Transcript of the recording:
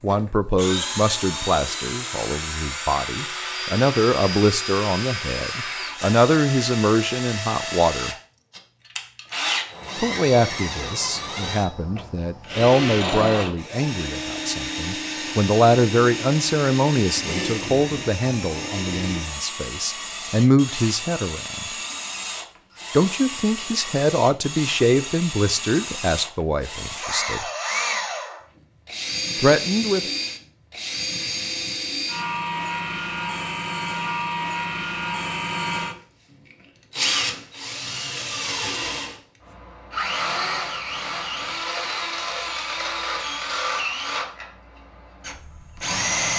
One proposed mustard plasters all over his body, another a blister on the head, another his immersion in hot water. Shortly after this, it happened that Elle made Brierly angry about something, when the latter very unceremoniously took hold of the handle on the young man's face and moved his head around. "Don't you think his head ought to be shaved and blistered?" asked the wife anxiously. Threatened with